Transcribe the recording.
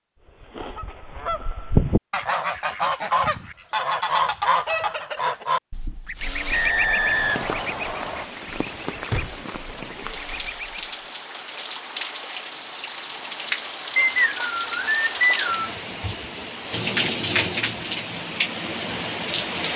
(no speech)